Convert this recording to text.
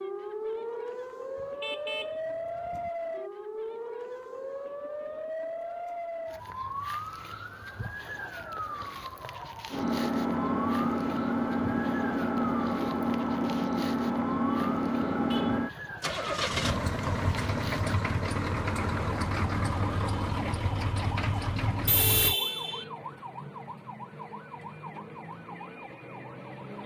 (no speech)